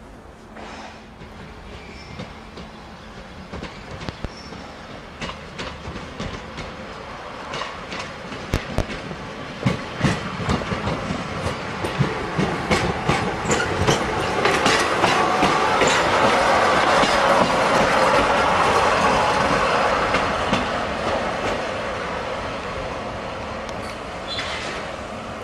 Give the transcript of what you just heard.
(no speech)